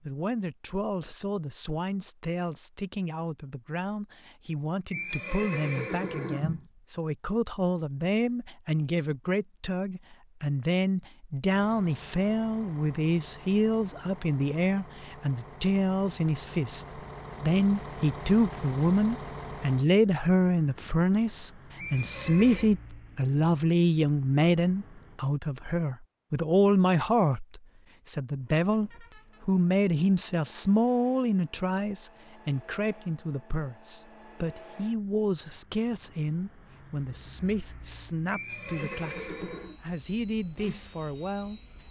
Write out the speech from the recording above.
But when the troll saw the swine's tail sticking out of the ground, he wanted to pull them back again. So he caught hold of them and gave a great tug, and then down he fell with his heels up in the air and the tails in his fist. Then he took the woman and laid her in the furnace and smithed a lovely young maiden out of her. With all my heart, said the devil, who made himself small in a trice and crept into the purse. But he was scarce in when the smith snapped to the clasp. As he did this for a while,